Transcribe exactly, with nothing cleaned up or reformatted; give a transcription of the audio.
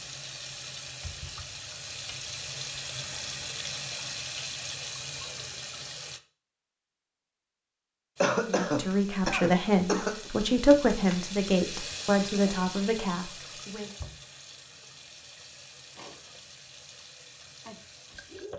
To recapture the hen, which he took with him to the gate, led to the top of the cask, with